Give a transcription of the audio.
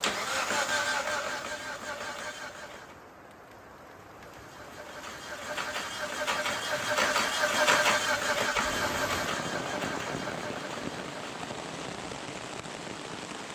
(no speech)